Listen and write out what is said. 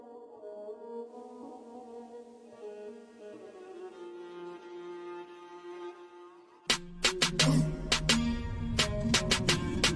(no speech)